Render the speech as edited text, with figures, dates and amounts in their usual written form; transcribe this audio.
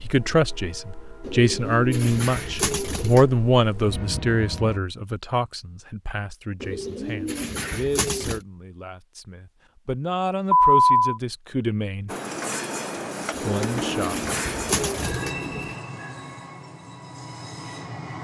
He could trust Jason. Jason already knew much. More than one of those mysterious letters of the toxins had passed through Jason's hands. "It is certainly," laughed Smith, "but not on the proceeds of this coup de main. One shot."